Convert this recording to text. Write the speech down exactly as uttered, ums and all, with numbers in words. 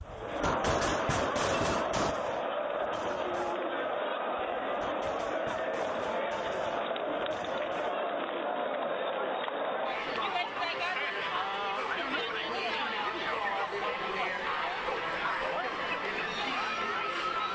(no speech)